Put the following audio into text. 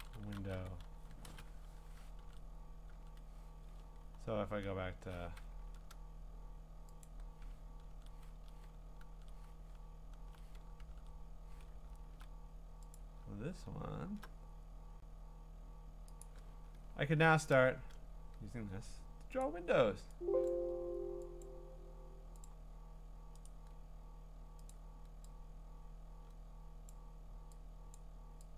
window. So if I go back to this one, I can now start using this to draw windows.